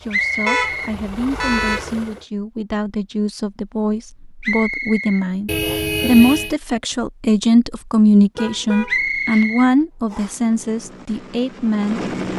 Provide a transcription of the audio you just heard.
yourself, I have been conversing with you without the use of the voice, but with the mind, the most effectual agent of communication, and one of the senses, the 8th man,